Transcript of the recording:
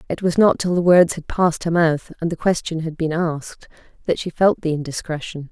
It was not till the words had passed her mouth and the question had been asked that she felt the indiscretion.